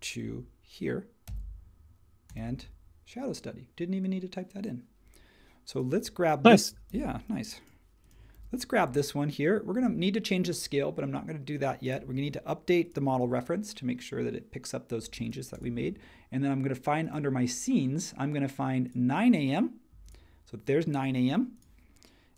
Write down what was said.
to here and shadow study. Didn't even need to type that in. So let's grab this. Yeah, nice. Let's grab this one here. We're going to need to change the scale, but I'm not going to do that yet. We're going to need to update the model reference to make sure that it picks up those changes that we made. And then I'm going to find under my scenes, I'm going to find 9 a.m. So there's 9 a.m.